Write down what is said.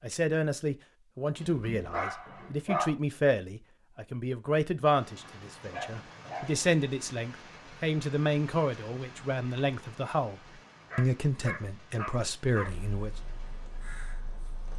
I said earnestly, I want you to realize that if you treat me fairly, I can be of great advantage to this venture. He descended its length, came to the main corridor which ran the length of the hull. A contentment and prosperity in which